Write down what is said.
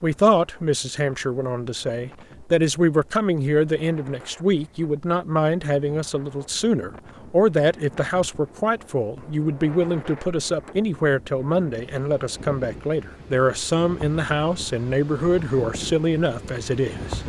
"We thought," Mrs. Hampshire went on to say, "that as we were coming here the end of next week, you would not mind having us a little sooner, or that, if the house were quite full, you would be willing to put us up anywhere till Monday and let us come back later. There are some in the house and neighborhood who are silly enough as it is."